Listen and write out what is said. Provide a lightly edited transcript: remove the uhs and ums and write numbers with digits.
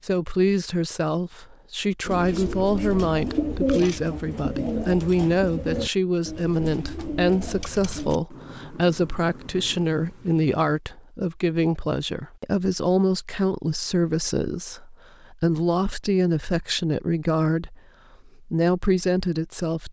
So pleased herself, she tried with all her might to please everybody, and we know that she was eminent and successful as a practitioner in the art of giving pleasure. Of his almost countless services and lofty and affectionate regard now presented itself